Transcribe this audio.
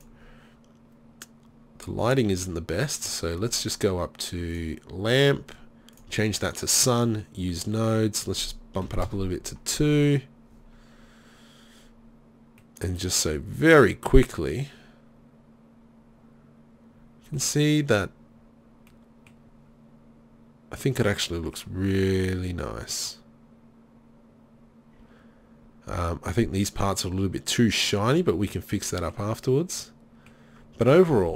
The lighting isn't the best, so let's just go up to lamp, change that to sun, use nodes. Let's just bump it up a little bit to 2. And just so very quickly, you can see that I think it actually looks really nice. I think these parts are a little bit too shiny, but we can fix that up afterwards. But overall,